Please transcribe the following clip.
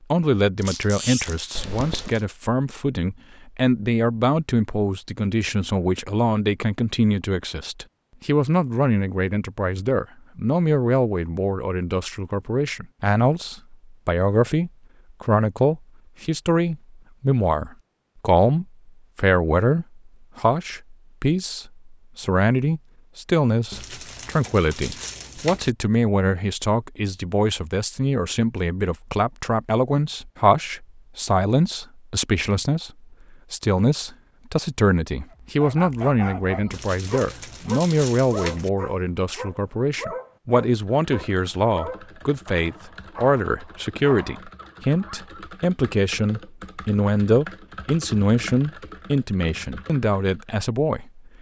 Only let the material interests once get a firm footing, and they are bound to impose the conditions on which alone they can continue to exist. He was not running a great enterprise there, no mere railway board or industrial corporation. Annals, biography, chronicle, history, memoir. Calm, fair weather, hush, peace, serenity, stillness, tranquility. What's it to me whether his talk is the voice of destiny or simply a bit of claptrap eloquence? Hush, silence, speechlessness, stillness, taciturnity. He was not running a great enterprise there, no mere railway board or industrial corporation. What is wanted here is law, good faith, order, security. Hint, implication, innuendo, insinuation, intimation. Undoubted as a boy.